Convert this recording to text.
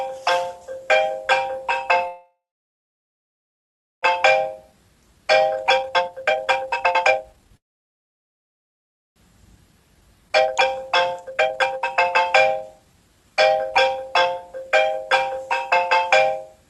(no speech)